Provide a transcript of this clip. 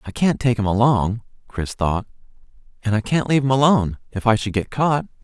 I can't take him along, Chris thought. And I can't leave him alone if I should get caught.